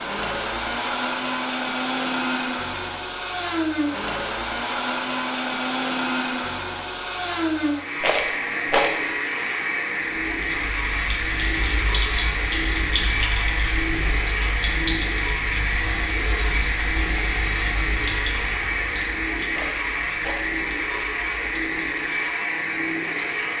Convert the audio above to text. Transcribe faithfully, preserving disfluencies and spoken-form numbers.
(no speech)